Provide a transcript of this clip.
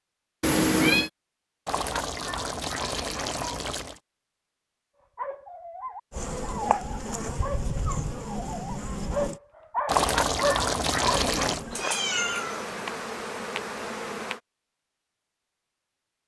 (no speech)